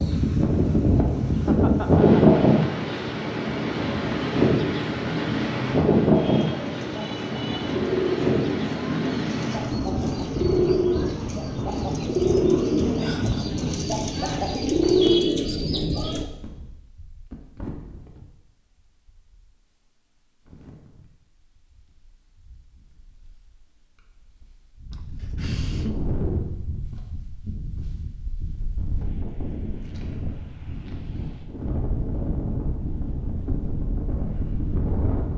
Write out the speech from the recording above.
(no speech)